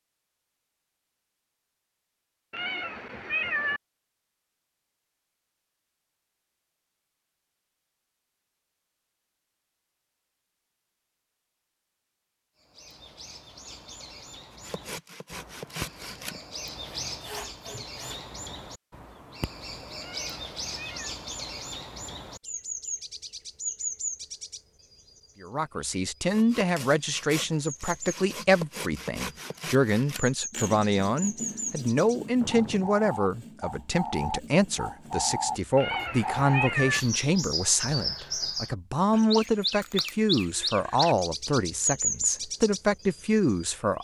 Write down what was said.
Bureaucracies tend to have registrations of practically everything. Jurgen, Prince Trevannion, had no intention whatever of attempting to answer the 64. The convocation chamber was silent, like a bomb with a defective fuse for all of 30 seconds. The defective fuse for